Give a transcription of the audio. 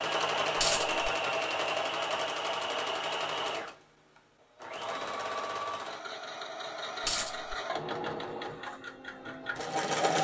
(no speech)